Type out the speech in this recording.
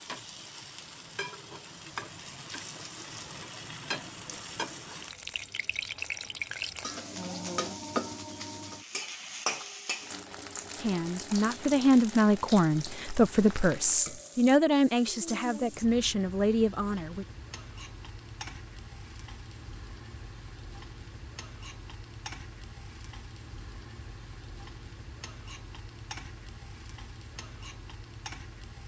Hand, not for the hand of Malicorn, but for the purse. You know that I am anxious to have that commission of Lady of Honor.